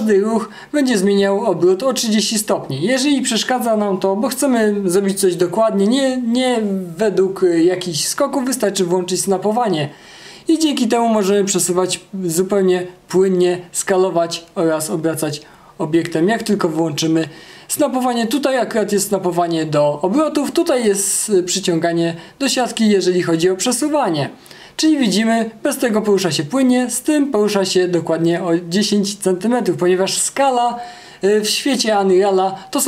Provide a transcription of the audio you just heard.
Każdy ruch będzie zmieniał obrót o 30 stopni. Jeżeli przeszkadza nam to, bo chcemy zrobić coś dokładnie, nie według jakichś skoków, wystarczy włączyć snapowanie. I dzięki temu możemy przesuwać zupełnie płynnie, skalować oraz obracać obiektem, jak tylko włączymy snapowanie. Tutaj akurat jest snapowanie do obrotów, tutaj jest przyciąganie do siatki, jeżeli chodzi o przesuwanie. Czyli widzimy, bez tego porusza się płynnie, z tym porusza się dokładnie o 10 cm, ponieważ skala w świecie Unreala to są